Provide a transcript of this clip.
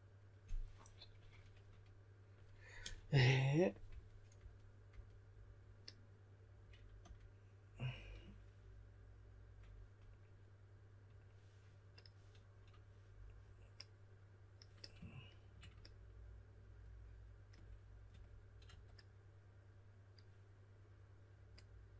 (no speech)